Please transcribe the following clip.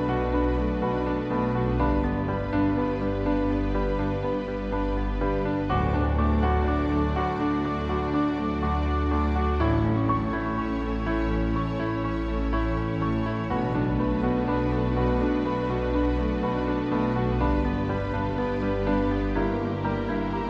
(no speech)